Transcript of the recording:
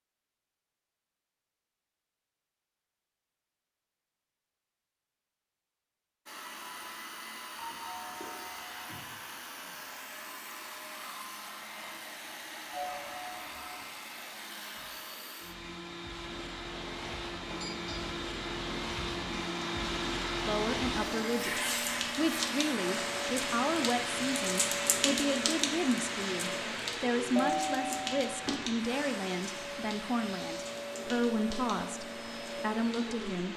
Lower and upper ridges, which really, with our wet seasons, would be a good riddance for you. There is much less risk in dairyland than cornland. Erwin paused. Adam looked at him,